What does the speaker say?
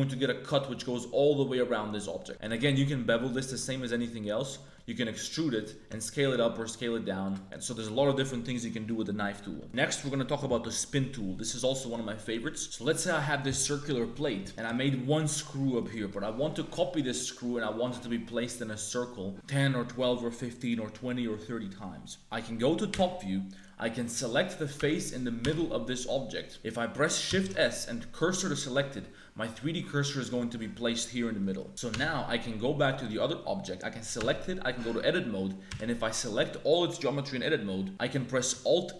to get a cut which goes all the way around this object. And again, you can bevel this the same as anything else. You can extrude it and scale it up or scale it down. And so there's a lot of different things you can do with the knife tool. Next, we're going to talk about the spin tool. This is also one of my favorites. So let's say I have this circular plate and I made one screw up here, but I want to copy this screw and I want it to be placed in a circle 10 or 12 or 15 or 20 or 30 times. I can go to top view. I can select the face in the middle of this object. If I press Shift S and cursor to selected, my 3D cursor is going to be placed here in the middle. So now I can go back to the other object. I can select it. I can go to edit mode. And if I select all its geometry in edit mode, I can press Alt